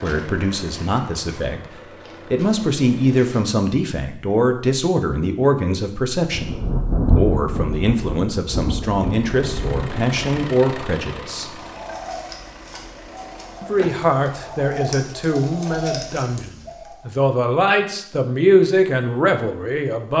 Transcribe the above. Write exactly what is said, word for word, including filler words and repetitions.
where it produces not this effect, it must proceed either from some defect or disorder in the organs of perception, or from the influence of some strong interest or passion or prejudice. In every heart there is a tomb and a dungeon, with all the lights, the music, and revelry above